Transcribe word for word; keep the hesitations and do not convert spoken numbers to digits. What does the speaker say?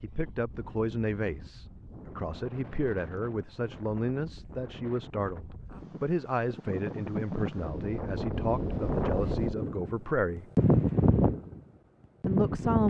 He picked up the cloisonné vase. Across it he peered at her with such loneliness that she was startled. But his eyes faded into impersonality as he talked of the jealousies of Gopher Prairie. And look solemn.